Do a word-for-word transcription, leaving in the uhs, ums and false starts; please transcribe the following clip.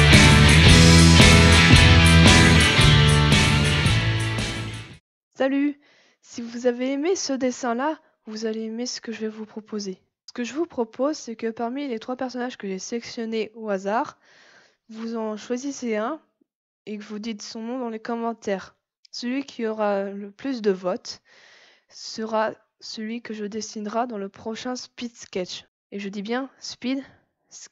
Salut! Si vous avez aimé ce dessin-là, vous allez aimer ce que je vais vous proposer. Ce que je vous propose, c'est que parmi les trois personnages que j'ai sélectionnés au hasard, vous en choisissez un et que vous dites son nom dans les commentaires. Celui qui aura le plus de votes sera celui que je dessinerai dans le prochain Speed Sketch. Et je dis bien Speed Sketch.